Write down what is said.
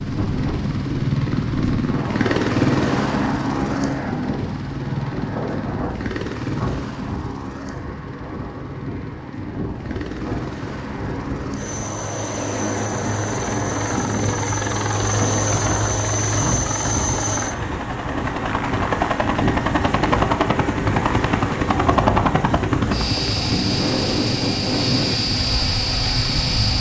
(no speech)